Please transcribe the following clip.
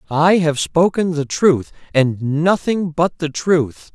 I have spoken the truth, and nothing but the truth.